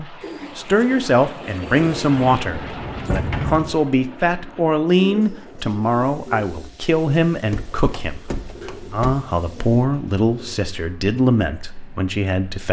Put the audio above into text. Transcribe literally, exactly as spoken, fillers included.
Stir yourself and bring some water. Let Consul be fat or lean, tomorrow I will kill him and cook him. Ah, how the poor little sister did lament when she had to